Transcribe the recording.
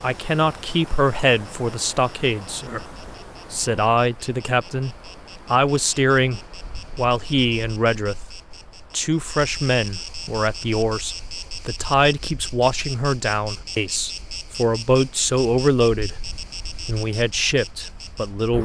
"I cannot keep her head for the stockade, sir," said I to the captain. I was steering, while he and Redruth, 2 fresh men, were at the oars. "The tide keeps washing her down, for a boat so overloaded, and we had shipped but little